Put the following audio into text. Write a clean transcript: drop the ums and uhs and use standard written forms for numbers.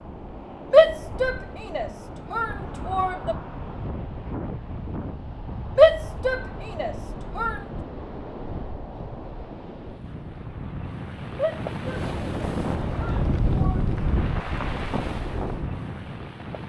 Mr. Penis, turn toward the... Mr. Penis, turn...